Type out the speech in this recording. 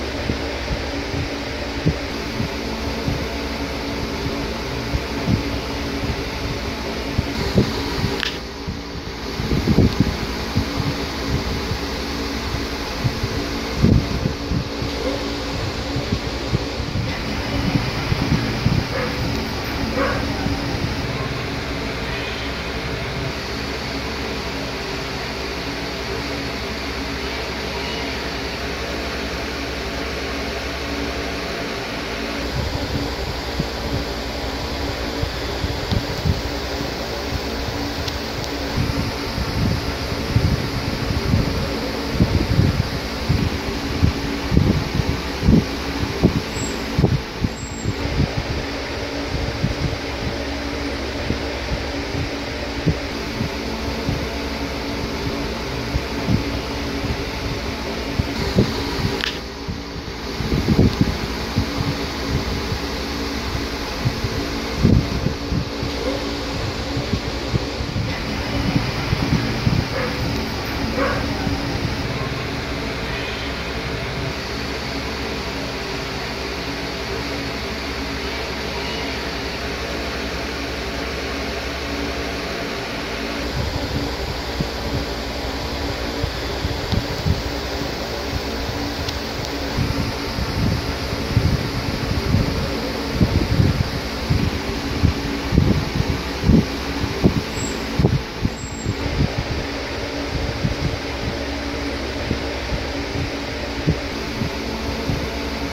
(no speech)